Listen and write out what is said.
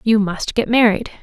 You must get married.